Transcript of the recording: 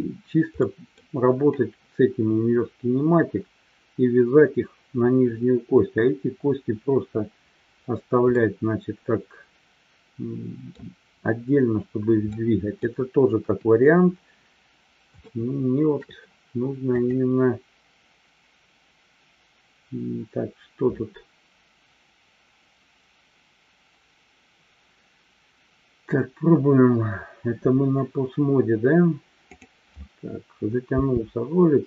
чисто работать с этими мерз кинематик и вязать их на нижнюю кость. А эти кости просто оставлять, значит, как отдельно, чтобы их двигать. Это тоже как вариант. Ну, мне вот нужно именно... Так, что тут? Так, пробуем. Это мы на постмоде, да? Так, затянулся ролик.